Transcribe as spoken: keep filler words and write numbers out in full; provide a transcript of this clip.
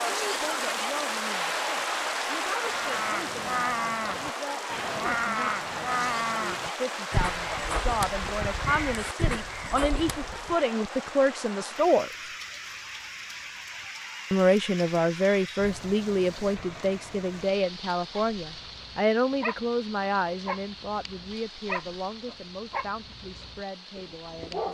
fifty thousand dollar job and join a communist city on an equal footing with the clerks in the store. In commemoration of our very first legally appointed Thanksgiving Day in California, I had only to close my eyes and in thought would reappear the longest and most bountifully spread table I had ever